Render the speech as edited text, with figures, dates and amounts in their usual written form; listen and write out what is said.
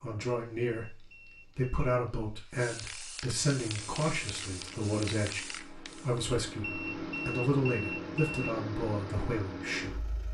on drawing near, they put out a boat and, descending cautiously to the water's edge, I was rescued, and a little later lifted on board the whaling ship.